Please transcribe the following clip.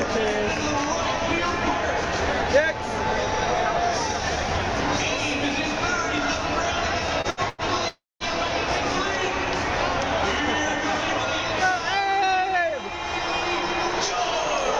(no speech)